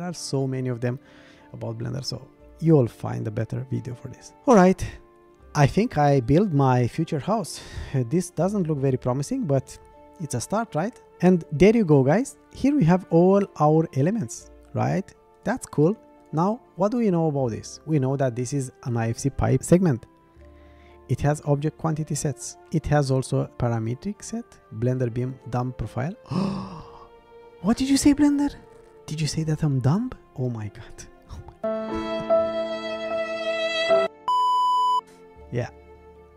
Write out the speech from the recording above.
There are so many of them about Blender, so you'll find a better video for this. All right, I think I built my future house. This doesn't look very promising, but it's a start, right? And there you go, guys. Here we have all our elements, right? That's cool. Now, what do we know about this? We know that this is an IFC pipe segment. It has object quantity sets. It has also a parametric set, Blender Beam dump profile. What did you say, Blender? Did you say that I'm dumb? Oh my god. Yeah.